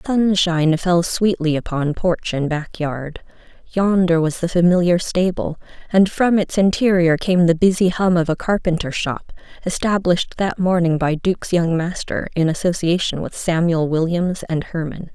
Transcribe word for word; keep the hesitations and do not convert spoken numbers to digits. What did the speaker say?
Sunshine fell sweetly upon porch and backyard. Yonder was the familiar stable, and from its interior came the busy hum of a carpenter shop, established that morning by Duke's young master in association with Samuel Williams and Herman.